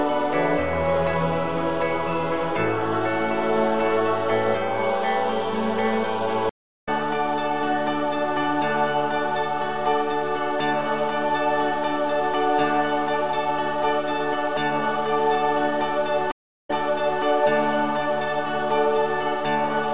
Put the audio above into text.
(no speech)